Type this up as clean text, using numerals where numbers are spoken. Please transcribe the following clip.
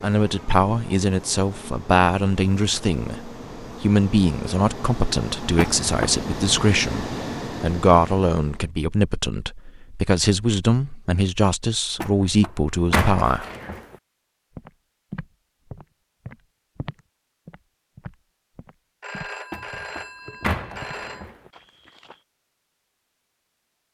Unlimited power is in itself a bad and dangerous thing. Human beings are not competent to exercise it with discretion, and God alone can be omnipotent, because His wisdom and His justice are always equal to His power.